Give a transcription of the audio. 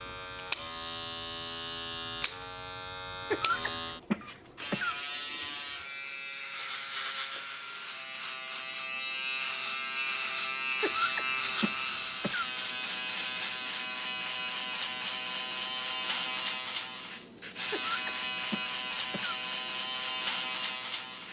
(no speech)